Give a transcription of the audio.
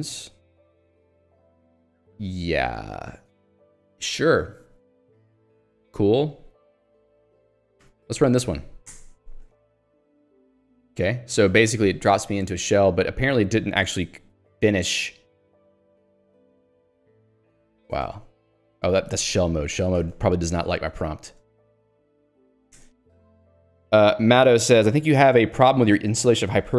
Yeah. Sure. Cool. Let's run this one. Okay, so basically it drops me into a shell, but apparently it didn't actually finish. Wow. Oh, that's shell mode. Shell mode probably does not like my prompt. Matto says, I think you have a problem with your installation of Hyperion.